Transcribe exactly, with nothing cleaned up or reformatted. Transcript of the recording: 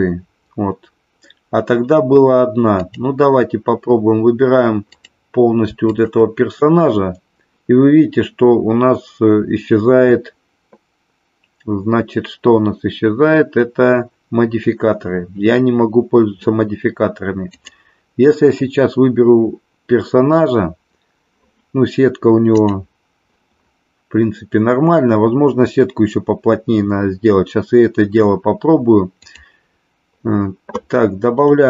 Вот. А тогда была одна. Ну давайте попробуем. Выбираем полностью вот этого персонажа. И вы видите, что у нас исчезает. Значит, что у нас исчезает? Это модификаторы. Я не могу пользоваться модификаторами. Если я сейчас выберу персонажа, ну сетка у него в принципе нормальная. Возможно, сетку еще поплотнее надо сделать. Сейчас я это дело попробую. Так, добавляю